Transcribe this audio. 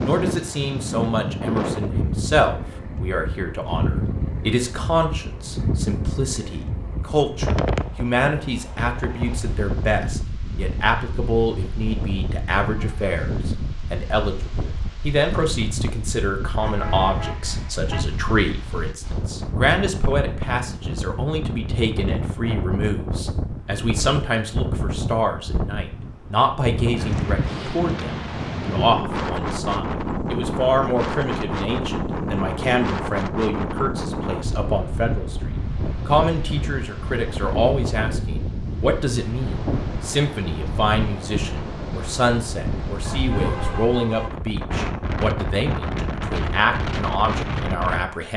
nor does it seem so much Emerson himself we are here to honor. It is conscience, simplicity, culture, humanity's attributes at their best, yet applicable, if need be, to average affairs, and eligible. He then proceeds to consider common objects, such as a tree, for instance. Grandest poetic passages are only to be taken at free removes, as we sometimes look for stars at night, not by gazing directly toward them, but off one side. It was far more primitive and ancient than my Camden friend William Kurtz's place up on Federal Street. Common teachers or critics are always asking, what does it mean? Symphony of fine musician, or sunset, or sea waves rolling up the beach. What do they mean between act and object in our apprehension?